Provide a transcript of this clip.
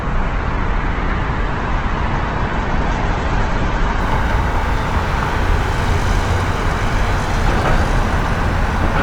(no speech)